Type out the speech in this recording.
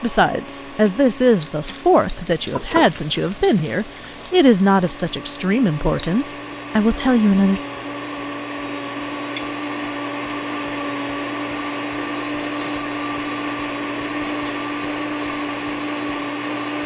Besides, as this is the 4th that you have had since you have been here, it is not of such extreme importance. I will tell you another...